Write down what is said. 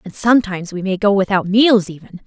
And sometimes we may go without meals even.